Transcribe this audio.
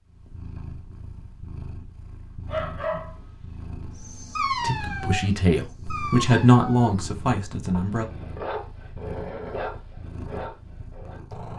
Tipped bushy tail, which had not long sufficed as an umbrella.